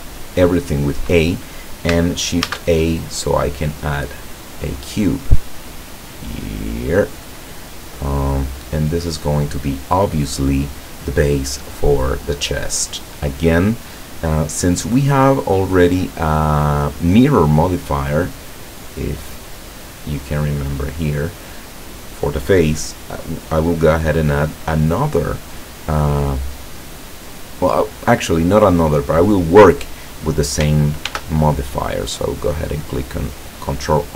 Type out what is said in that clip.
everything with A, and Shift A so I can add a cube here, and this is going to be obviously the base for the chest. Again, since we have already a mirror modifier, if you can remember here, for the face, I will go ahead and add another, well, actually not another, but I will work with the same modifier. So I'll go ahead and click on Control